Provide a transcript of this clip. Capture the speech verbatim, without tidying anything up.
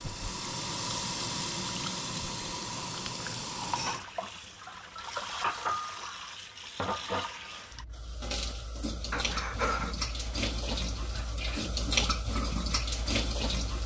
(no speech)